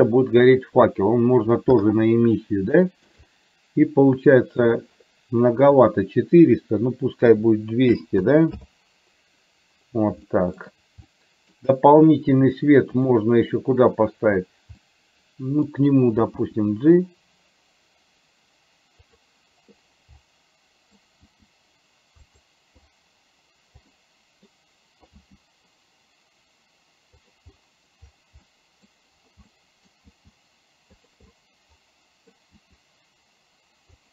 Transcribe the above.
будет гореть факел. Он можно тоже на эмиссию, да? И получается многовато 400, ну пускай будет 200, да? Вот так. Дополнительный свет можно еще куда поставить? Ну, к нему, допустим, G.